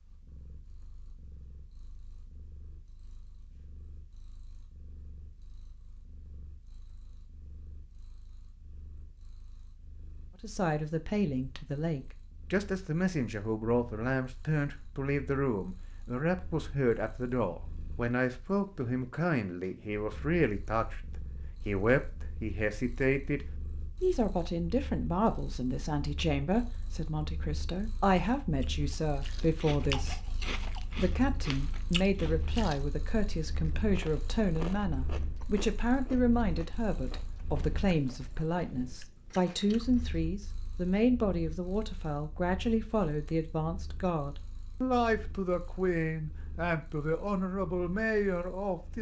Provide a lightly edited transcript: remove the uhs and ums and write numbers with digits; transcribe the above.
What side of the paling to the lake? Just as the messenger who brought the lambs turned to leave the room, a rap was heard at the door. When I spoke to him kindly, he was really touched. He wept, he hesitated. These are but indifferent marbles in this antechamber, said Monte Cristo. I have met you, sir, before this. The captain made the reply with a courteous composure of tone and manner, which apparently reminded Herbert of the claims of politeness. By twos and threes, the main body of the waterfowl gradually followed the advanced guard. Life to the Queen and to the honourable mayor of